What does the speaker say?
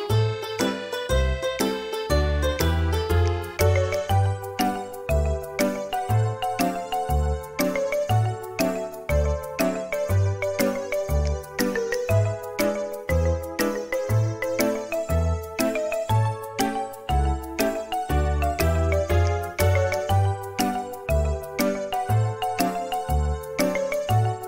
(no speech)